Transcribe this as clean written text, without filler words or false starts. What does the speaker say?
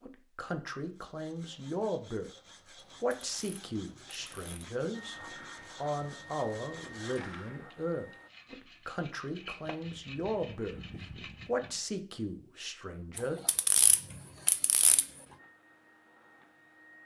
What country claims your birth? What seek you, strangers, on our Lydian earth? What country claims your birth? What seek you, strangers?